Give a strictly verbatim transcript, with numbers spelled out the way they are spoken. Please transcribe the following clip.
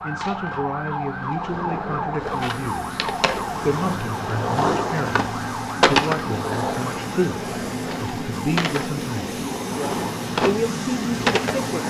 In such a variety of mutually contradictory views, there must have been much error, as likewise as much truth, if it could be reconciled. So we'll see you to the picnic